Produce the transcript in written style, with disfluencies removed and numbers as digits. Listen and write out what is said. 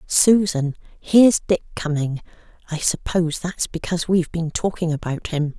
Susan, here's Dick coming. I suppose that's because we've been talking about him.